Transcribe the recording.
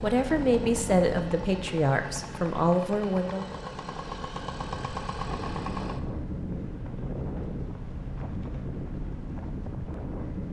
Whatever may be said of the patriarchs, from Oliver Wendell